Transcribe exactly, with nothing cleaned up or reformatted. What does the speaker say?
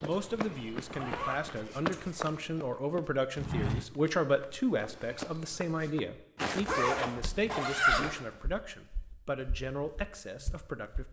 Most of the views can be classed as underconsumption or overproduction theories, which are but two aspects of the same idea, equal and mistaken distribution of production, but a general excess of productive